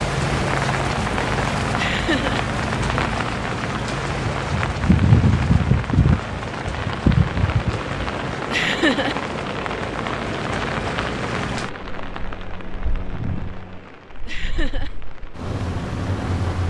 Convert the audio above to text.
(no speech)